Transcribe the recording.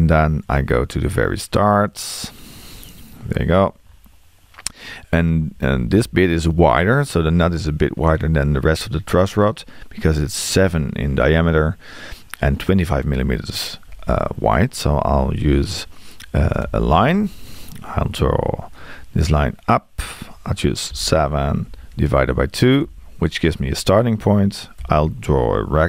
Then I go to the very start. There you go. And this bit is wider, so the nut is a bit wider than the rest of the truss rod because it's 7 in diameter and 25 millimeters wide. So I'll use a line. I'll draw this line up. I'll choose 7 divided by 2, which gives me a starting point. I'll draw a